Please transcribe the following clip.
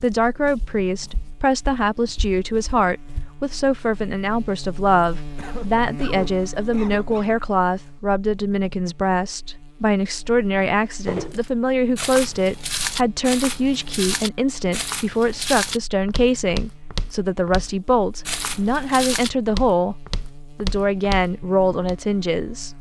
The dark-robed priest pressed the hapless Jew to his heart with so fervent an outburst of love that the edges of the monocle haircloth rubbed the Dominican's breast. By an extraordinary accident, the familiar who closed it had turned a huge key an instant before it struck the stone casing, so that the rusty bolt, not having entered the hole, the door again rolled on its hinges.